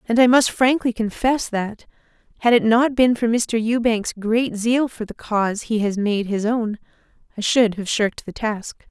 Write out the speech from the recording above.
and I must frankly confess that, had it not been for Mr. Ewbank's great zeal for the cause he has made his own, I should have shirked the task.